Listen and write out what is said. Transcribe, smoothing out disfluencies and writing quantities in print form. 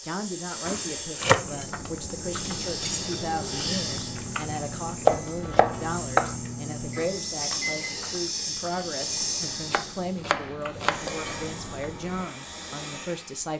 John did not write the epistles then, which the Christian church for 2,000 years, and at a cost of millions of dollars, and at the greater sacrifice of truth and progress, has been proclaiming to the world as the work of the inspired John, among the first disciples